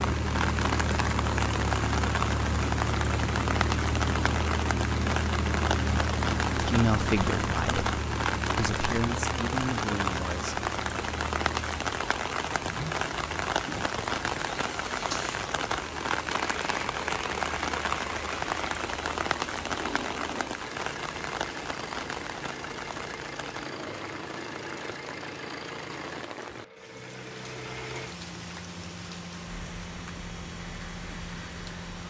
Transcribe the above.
Female figure glided, whose appearance even in the gloom was